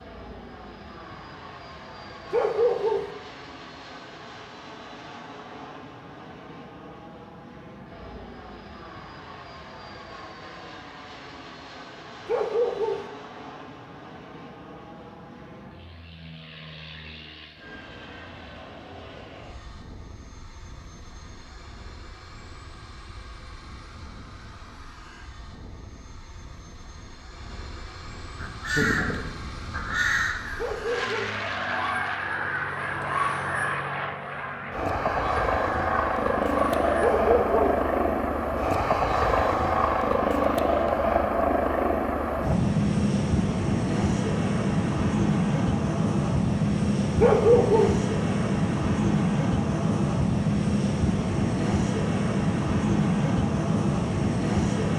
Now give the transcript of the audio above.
(no speech)